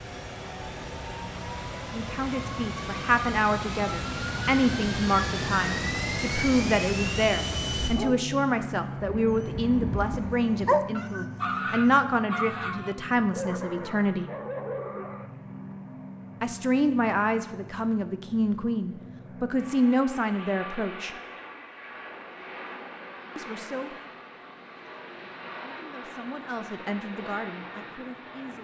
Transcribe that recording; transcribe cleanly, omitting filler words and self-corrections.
We counted feet for half an hour together, anything to mark the time, to prove that it was there, and to assure myself that we were within the blessed range of its influence, and not gone adrift into the timelessness of eternity. I strained my eyes for the coming of the king and queen, but could see no sign of their approach. These were so... Even though someone else had entered the garden, I could have easily